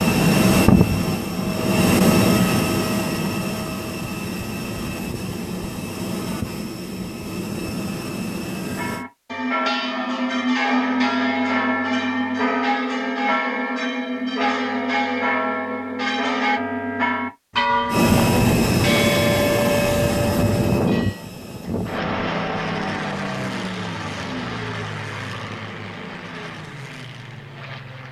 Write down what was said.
(no speech)